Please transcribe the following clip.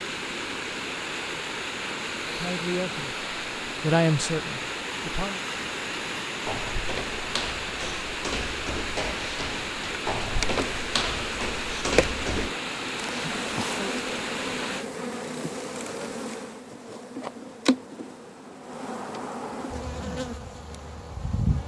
I reopen it, that I am certain.